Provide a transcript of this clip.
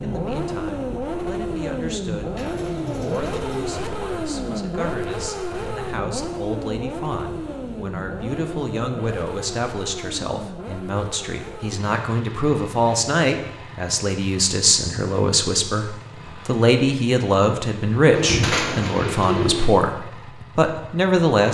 In the meantime, let it be understood that before Lucy was a governess in the house of Old Lady Fawn, when our beautiful young widow established herself in Mount Street. "He's not going to prove a false knight?" asked Lady Eustace in her lowest whisper. The lady he had loved had been rich, and Lord Fawn was poor. But nevertheless,